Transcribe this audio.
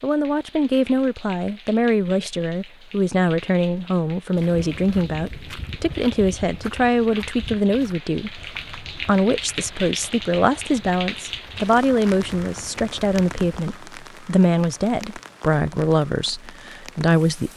But when the watchman gave no reply, the merry roisterer, who was now returning home from a noisy drinking bout, took it into his head to try what a tweak of the nose would do, on which the supposed sleeper lost his balance. The body lay motionless, stretched out on the pavement. The man was dead. Bragg were lovers, and I was the